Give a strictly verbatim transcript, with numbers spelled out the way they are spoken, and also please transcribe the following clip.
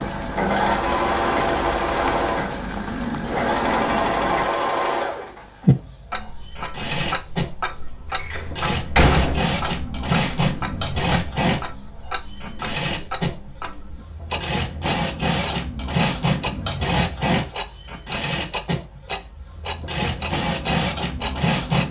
(no speech)